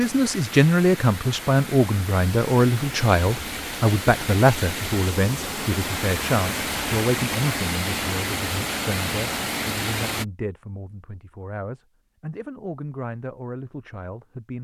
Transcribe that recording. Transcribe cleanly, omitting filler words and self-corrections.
Business is generally accomplished by an organ grinder or a little child. I would back the latter at all events, give it a fair chance, to awaken anything in this world that is not stranger, that has not been dead for more than 24 hours. And if an organ grinder or a little child had been